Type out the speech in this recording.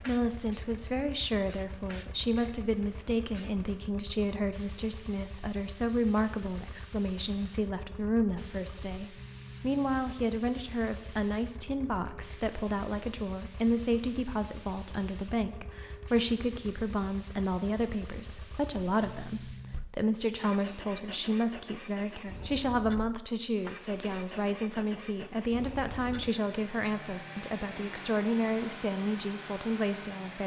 Millicent was very sure, therefore, that she must have been mistaken in thinking she had heard Mr. Smith utter so remarkable an exclamation as he left the room that first day. Meanwhile, he had rented her a nice tin box that pulled out like a drawer in the safety deposit vault under the bank, where she could keep her bonds and all the other papers, such a lot of them, that Mr. Chalmers told her she must keep very carefully. "She shall have a month to choose," said Young, rising from his seat. "At the end of that time she shall give her answer about the extraordinary Stanley G. Fulton Blaisdell affair.